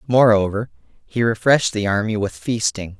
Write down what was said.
Moreover, he refreshed the army with feasting.